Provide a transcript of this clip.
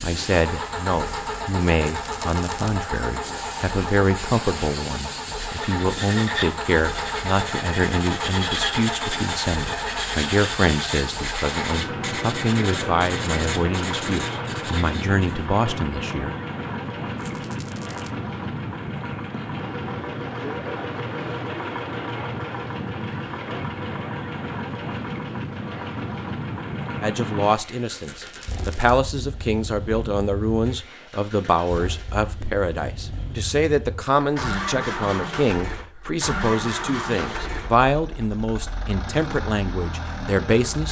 I said, "No, you may, on the contrary, have a very comfortable one, if you will only take care not to enter into any disputes between senators." "My dear friend," says he pleasantly, "how can you advise my avoiding disputes in my journey to Boston this year?" Badge of lost innocence. The palaces of kings are built on the ruins of the bowers of paradise. To say that the commons is a check upon the king presupposes two things: viled in the most intemperate language their baseness